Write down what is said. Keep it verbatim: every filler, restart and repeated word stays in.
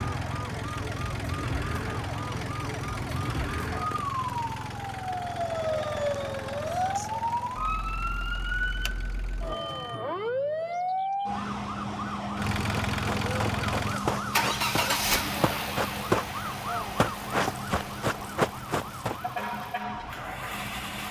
(no speech)